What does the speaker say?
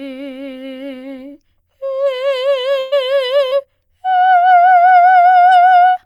(no speech)